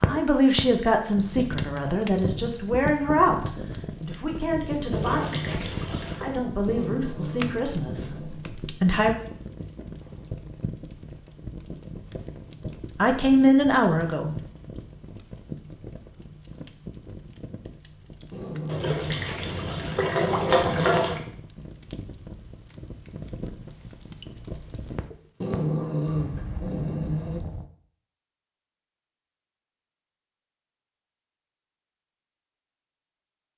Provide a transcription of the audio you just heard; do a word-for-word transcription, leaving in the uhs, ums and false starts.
I believe she has got some secret or other that is just wearing her out, and if we can't get to the bottom of it, I don't believe Ruth will see Christmas. And I, I came in an hour ago.